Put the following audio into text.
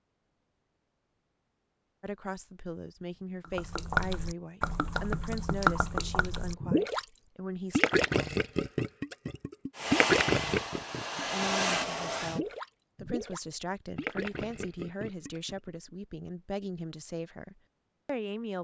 Right across the pillows, making her face look ivory white, and the prince noticed that she was unquiet, and when he spoke, the prince was distracted, for he fancied he heard his dear shepherdess weeping and begging him to save her. Very amiable